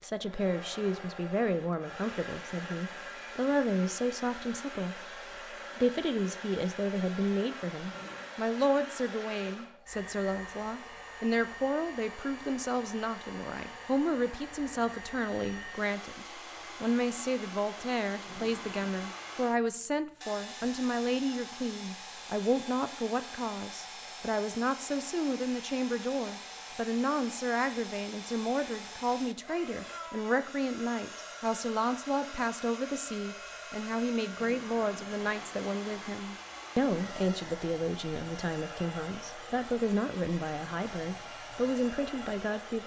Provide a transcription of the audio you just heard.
"Such a pair of shoes must be very warm and comfortable," said he. "The leather is so soft and supple. They fitted his feet as though they had been made for him." "My lord Sir Gawaine," said Sir Launcelot, "in their quarrel they proved themselves not in the right. Homer repeats himself eternally, granted. One may say that Voltaire plays the gamin. For I was sent for unto my lady your queen, I wot not for what cause, but I was not so soon within the chamber door, but anon Sir Agravaine and Sir Mordred called me traitor and recreant knight. How Sir Launcelot passed over the sea, and how he made great lords of the knights that went with him." "No," answered the theologian of the time of King Hans, "that book is not written by a high bird, but was imprinted by Godfrey